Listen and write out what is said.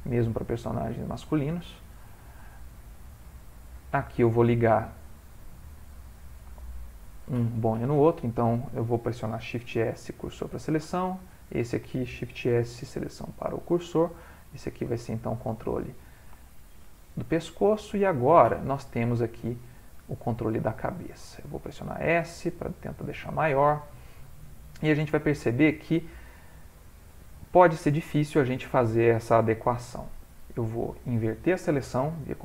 mesmo para personagens masculinos. Aqui eu vou ligar um bonha no outro, então eu vou pressionar Shift S, cursor para seleção, esse aqui Shift S, seleção para o cursor, esse aqui vai ser então o controle do pescoço, e agora nós temos aqui o controle da cabeça. Eu vou pressionar S para tentar deixar maior, e a gente vai perceber que pode ser difícil a gente fazer essa adequação. Eu vou inverter a seleção,